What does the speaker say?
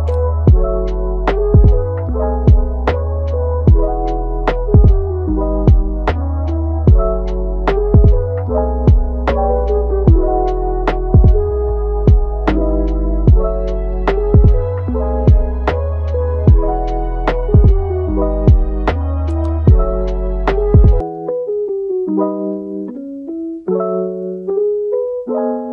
(no speech)